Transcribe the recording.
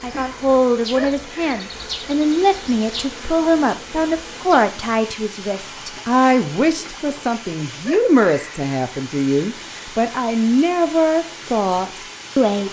I got hold of one of his hands, and in lifting it to pull him up, found a cord tied to his wrist. I wished for something humorous to happen to you, but I never thought... Anyway,